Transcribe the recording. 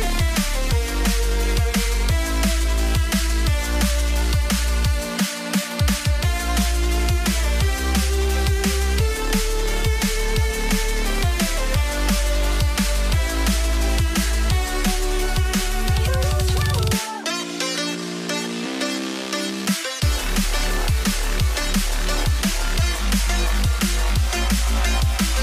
(no speech)